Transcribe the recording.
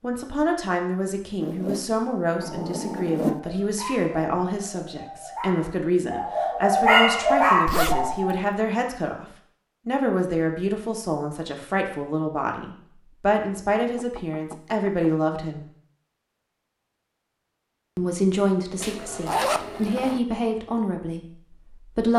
Once upon a time there was a king who was so morose and disagreeable that he was feared by all his subjects, and with good reason. As for the most trifling offenses, he would have their heads cut off. Never was there a beautiful soul in such a frightful little body. But in spite of his appearance, everybody loved him. He was enjoined to secrecy, and here he behaved honourably. But